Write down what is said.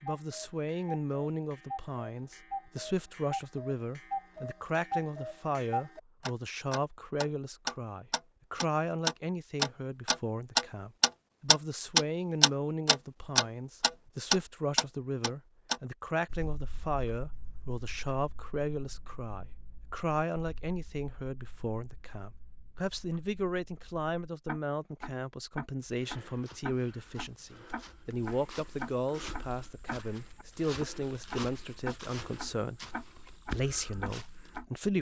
Above the swaying and moaning of the pines, the swift rush of the river, and the crackling of the fire rose a sharp, querulous cry, a cry unlike anything heard before in the camp. Above the swaying and moaning of the pines, the swift rush of the river, and the crackling of the fire rose a sharp, querulous cry, a cry unlike anything heard before in the camp. Perhaps the invigorating climate of the mountain camp was compensation for material deficiency. Then he walked up the gulch past the cabin, still whistling with demonstrative unconcern. Lace, you know. And Philly